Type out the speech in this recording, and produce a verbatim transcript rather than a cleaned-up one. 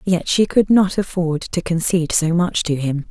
yet she could not afford to concede so much to him.